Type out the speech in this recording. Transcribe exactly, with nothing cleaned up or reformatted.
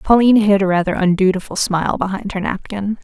Pauline hid a rather undutiful smile behind her napkin.